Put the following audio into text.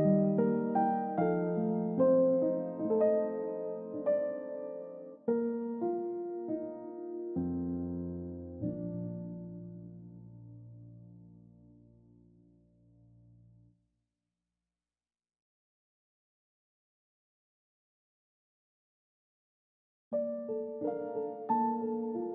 (no speech)